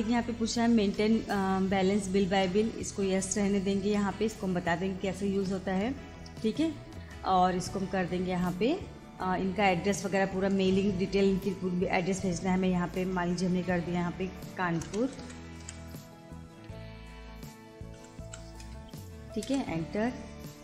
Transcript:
यहाँ पे पूछा है maintain balance bill bye bill, इसको यस रहने देंगे। यहाँ पे इसको हम बता देंगे कैसे यूज़ होता है, ठीक है। और इसको हम कर देंगे यहाँ पे इनका एड्रेस वगैरह पूरा मेलिंग डिटेल, इनकी पूरी एड्रेस भेजना है हमें। यहाँ पे मान लीजिए हमने कर दिया यहाँ पे कानपुर, ठीक है, एंटर।